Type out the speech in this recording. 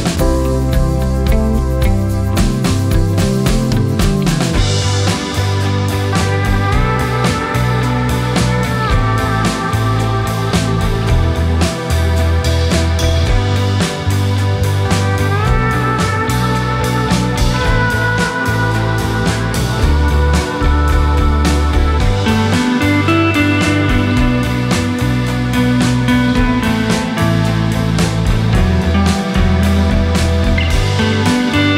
(no speech)